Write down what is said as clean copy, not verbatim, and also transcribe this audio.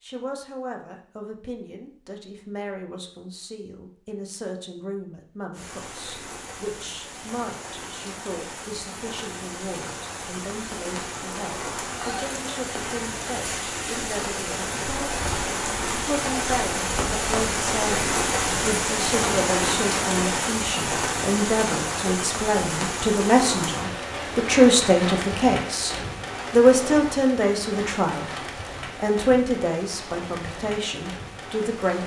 She was, however, of opinion that if Mary was concealed in a certain room at Mumcott's, which might, she thought, be sufficiently warmed and ventilated for her, the danger of the King's death would never be outside. It was in vain that Lady Sarah, with considerable circumlocution, endeavoured to explain to the messenger the true state of the case. There were still 10 days to the trial, and 20 days, by computation, to the great